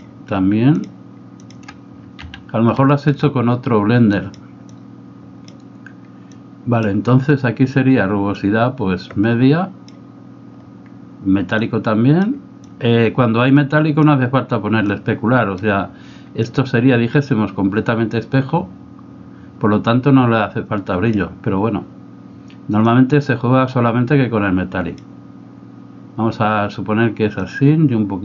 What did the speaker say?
también. A lo mejor lo has hecho con otro Blender. Vale, entonces aquí sería rugosidad pues media, metálico también. Cuando hay metálico no hace falta ponerle especular, o sea, esto sería, dijésemos, completamente espejo, por lo tanto no le hace falta brillo, pero bueno, normalmente se juega solamente que con el metálico. Vamos a suponer que es así y un poquito